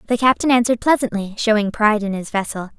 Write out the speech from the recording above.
The captain answered pleasantly, showing pride in his vessel.